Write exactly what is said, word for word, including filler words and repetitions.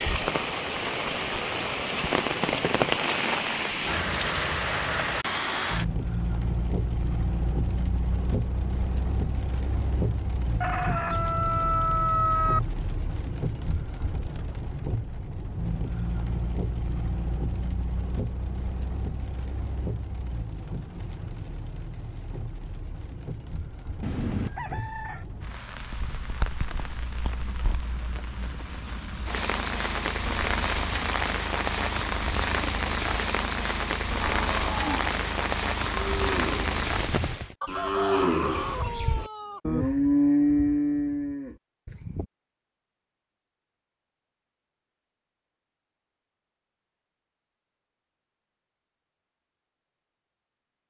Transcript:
(no speech)